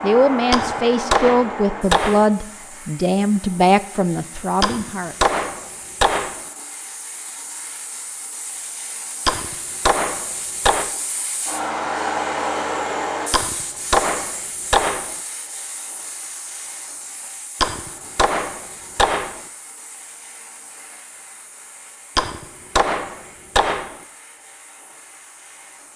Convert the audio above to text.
The old man's face filled with the blood dammed back from the throbbing heart.